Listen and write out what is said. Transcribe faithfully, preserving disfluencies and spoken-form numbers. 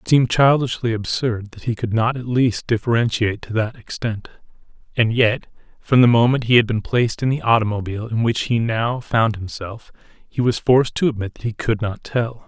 It seemed childishly absurd that he could not at least differentiate to that extent. And yet, from the moment he had been placed in the automobile in which he now found himself, he was forced to admit that he could not tell.